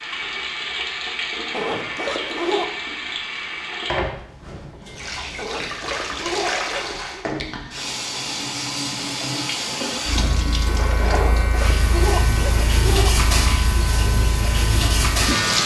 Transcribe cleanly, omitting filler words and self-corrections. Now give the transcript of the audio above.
(no speech)